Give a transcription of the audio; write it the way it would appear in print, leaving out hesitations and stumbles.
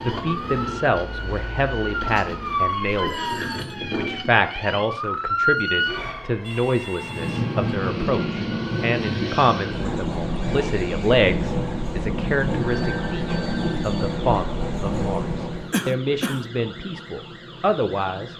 The feet themselves were heavily padded and nailless, which fact had also contributed to the noiselessness of their approach, and in common with the multiplicity of legs, is a characteristic feature of the fauna of Mars. Their mission's been peaceful, otherwise